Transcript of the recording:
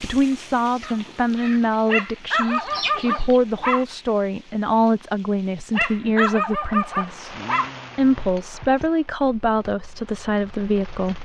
Between sobs and feminine maledictions, she poured the whole story in all its ugliness into the ears of the princess. Impulse, Beverly called Baldos to the side of the vehicle.